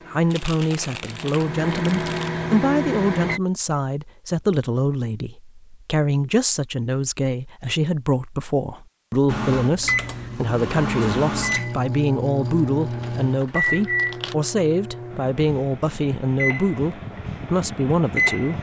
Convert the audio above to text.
Behind the pony sat the little old gentleman, and by the old gentleman's side sat the little old lady, carrying just such a nosegay as she had brought before. Boodle villainous, and how the country is lost by being all Boodle and no Buffy, or saved by being all Buffy and no Boodle, must be one of the two.